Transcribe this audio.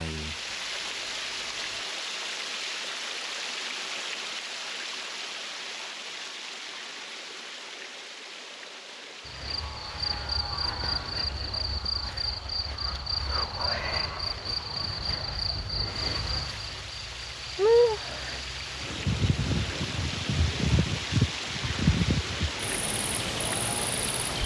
(no speech)